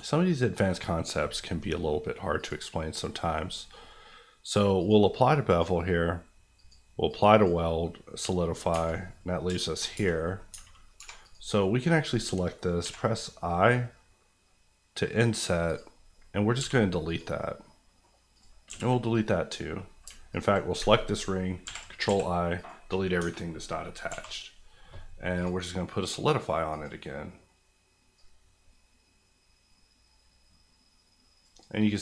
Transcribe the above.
some of these advanced concepts can be a little bit hard to explain sometimes. So we'll apply to bevel here. We'll apply to weld, solidify, and that leaves us here. So we can actually select this, press I to inset, and we're just going to delete that. And we'll delete that too. In fact, we'll select this ring, Control I, delete everything that's not attached. And we're just going to put a solidify on it again. And you can